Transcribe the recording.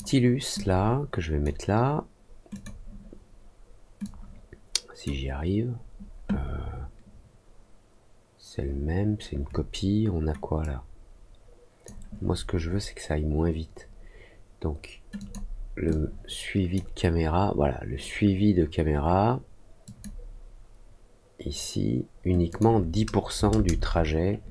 stylus là, que je vais mettre là. Si j'y arrive. C'est le même, c'est une copie. On a quoi là? Moi ce que je veux c'est que ça aille moins vite. Donc le suivi de caméra, voilà, le suivi de caméra. Ici, uniquement 10% du trajet